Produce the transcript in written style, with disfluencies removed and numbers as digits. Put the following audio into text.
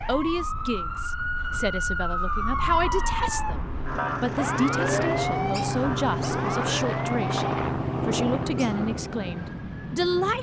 Odious gigs, said Isabella, looking up. How I detest them! But this detestation, though so just, was of short duration, for she looked again and exclaimed, Delightful!